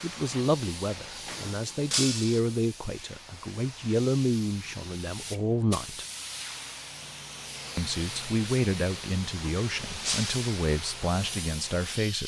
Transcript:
It was lovely weather, and as they drew nearer the equator, a great yellow moon shone on them all night. In suits, we waded out into the ocean until the waves splashed against our faces.